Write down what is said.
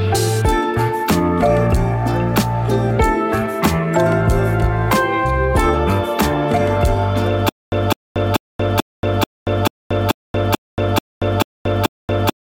(no speech)